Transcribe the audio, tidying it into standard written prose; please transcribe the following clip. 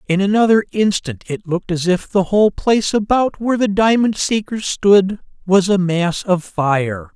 In another instant it looked as if the whole place about where the diamond seekers stood was a mass of fire.